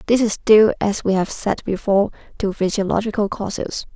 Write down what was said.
This is due, as we have said before, to physiological causes.